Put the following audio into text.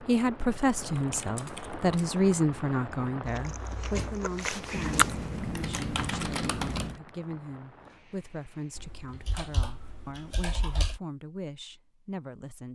He had professed to himself that his reason for not going there was the non-compliance of the commission which Lady Margaret had given him with reference to Count Pateroff, or when she had formed a wish, never listened